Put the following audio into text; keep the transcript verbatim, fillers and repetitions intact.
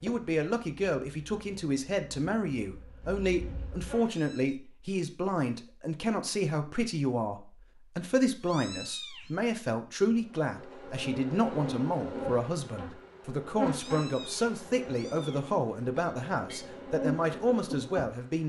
You would be a lucky girl if he took into his head to marry you. Only, unfortunately, he is blind and cannot see how pretty you are. And for this blindness, Maya felt truly glad, as she did not want a mole for a husband. For the corn sprung up so thickly over the hole and about the house that there might almost as well have been